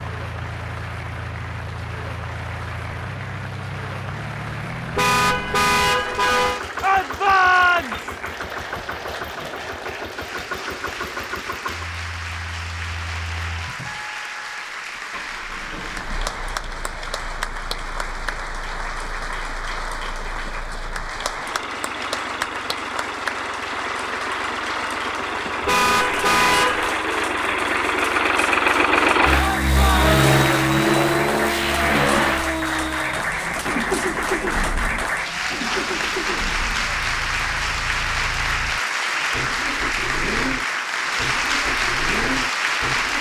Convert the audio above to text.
(no speech)